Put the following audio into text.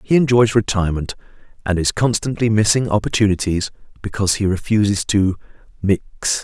He enjoys retirement and is constantly missing opportunities because he refuses to mix.